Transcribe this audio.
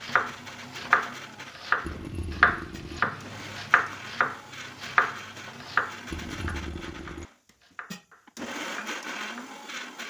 (no speech)